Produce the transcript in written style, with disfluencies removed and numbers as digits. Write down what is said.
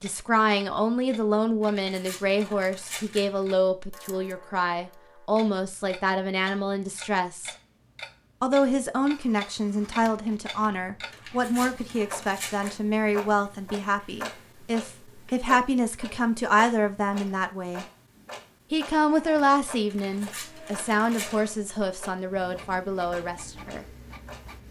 descrying only the lone woman and the gray horse, he gave a low, peculiar cry, almost like that of an animal in distress. Although his own connections entitled him to honor, what more could he expect than to marry wealth and be happy, if happiness could come to either of them in that way? He come with her last evening. A sound of horses' hoofs on the road far below arrested her.